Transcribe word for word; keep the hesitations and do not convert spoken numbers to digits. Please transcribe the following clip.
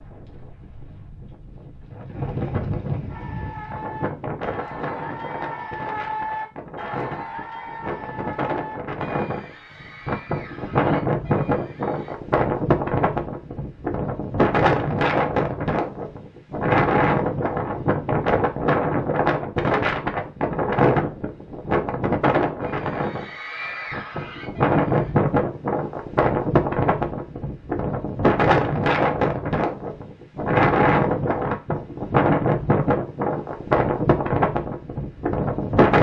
(no speech)